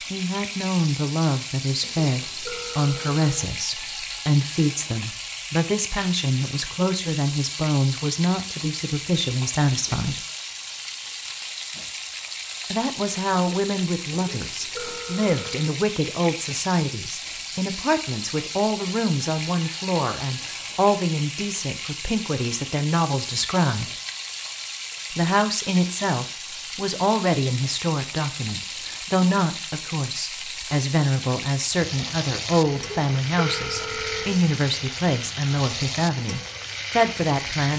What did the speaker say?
He hath known the love that is fed on caresses, and feeds them. But this passion that was closer than his bones was not to be superficially satisfied. That was how women with lovers lived in the wicked old societies, in apartments with all the rooms on one floor and all the indecent propinquities that their novels describe. The house in itself was already an historic document, though not, of course, as venerable as certain other old family houses in University Place and Lower Fifth Avenue. Ted for that plan